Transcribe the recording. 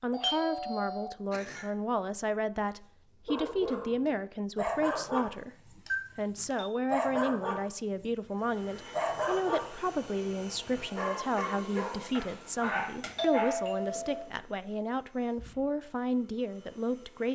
On the carved marble to Lord Cornwallis I read that he defeated the Americans with great slaughter. And so, wherever in England I see a beautiful monument, I know that probably the inscription will tell how he defeated somebody. A real whistle and a stick that way, and out ran 4 fine deer that loped gracefully